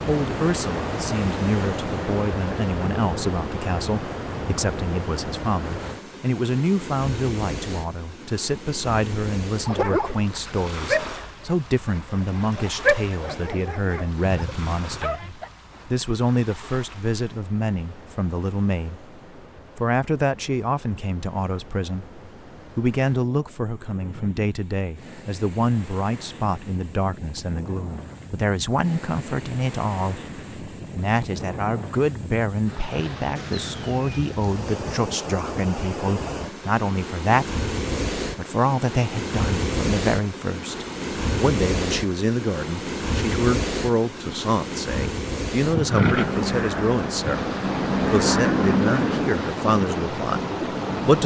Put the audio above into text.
Old Ursula seemed nearer to the boy than anyone else about the castle, excepting it was his father, and it was a newfound delight to Otto to sit beside her and listen to her quaint stories, so different from the monkish tales that he had heard and read at the monastery. This was only the first visit of many from the little maid, for after that she often came to Otto's prison, who began to look for her coming from day to day as the one bright spot in the darkness and the gloom. But there is one comfort in it all, and that is that our good Baron paid back the score he owed the Troostdrachen people, not only for that, but for all that they had done from the very first. One day when she was in the garden, she heard poor old Toussaint say, "Do you notice how pretty Cosette is growing, Sarah?" Cosette did not hear her father's reply.